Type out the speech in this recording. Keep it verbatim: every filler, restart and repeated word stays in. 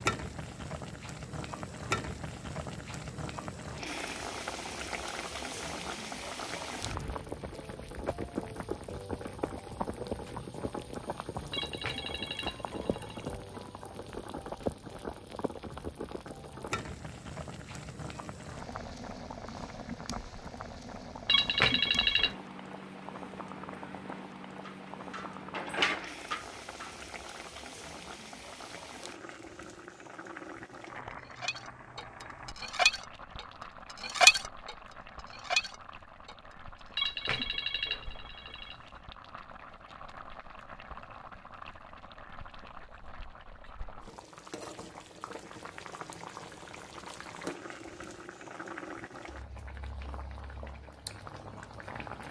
(no speech)